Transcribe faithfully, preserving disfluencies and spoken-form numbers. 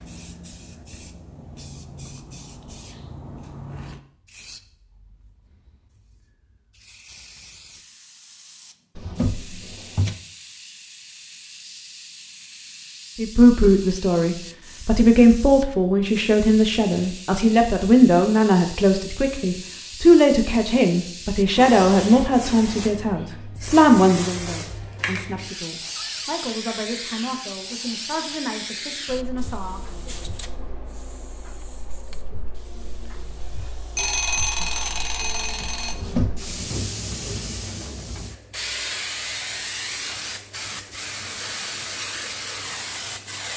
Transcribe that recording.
He pooh-poohed the story, but he became thoughtful when she showed him the shadow. As he left that window, Nana had closed it quickly, too late to catch him, but his shadow had not had time to get out. Slam went the window and snapped it off. Michael was up by this time also, wishing the stars of the night to six blades in a saw.